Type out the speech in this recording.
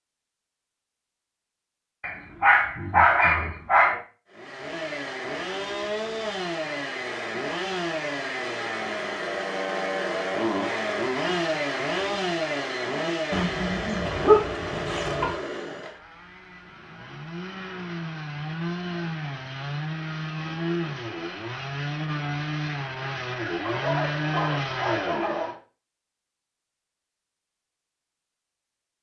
(no speech)